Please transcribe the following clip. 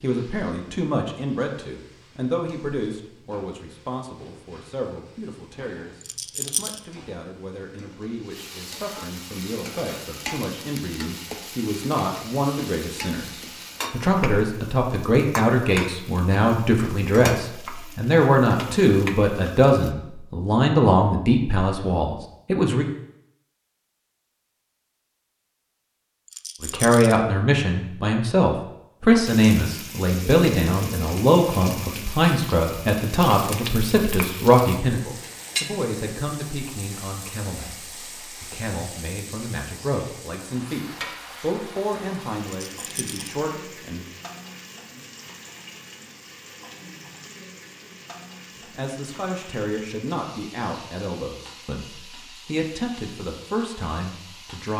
he was apparently too much inbred to, and though he produced, or was responsible for several beautiful terriers, it is much to be doubted whether in a breed which is suffering from the ill effects of too much inbreeding, he was not one of the greatest sinners. The trumpeters atop the great outer gates were now differently dressed, and there were not 2, but a dozen, lined along the deep palace walls. It was to carry out their mission by himself. Pris and Amos lay belly down in a low clump of pine scrub at the top of a precipitous rocky pinnacle. The boys had come to Peking on camelback, a camel made from the magic rope, legs and feet. Both fore and hind legs should be short and as the Scottish Terrier should not be out at elbows. He attempted for the first time to draw